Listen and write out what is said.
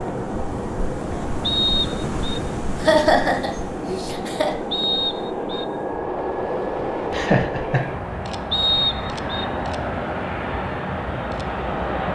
(no speech)